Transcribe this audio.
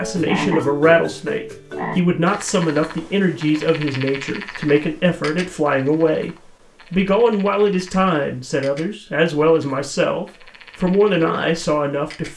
fascination of a rattlesnake, he would not summon up the energies of his nature to make an effort at flying away. "Be going while it is time," said others, as well as myself, for more than I saw enough to